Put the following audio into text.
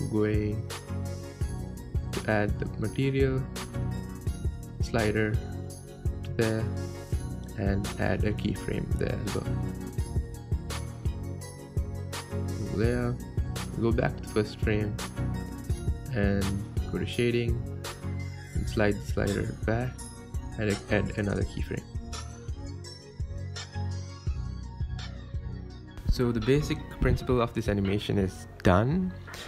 going to add the material slider there and add a keyframe there as well. There, go back to first frame and go to shading and slide the slider back and add another keyframe. So the basic principle of this animation is done.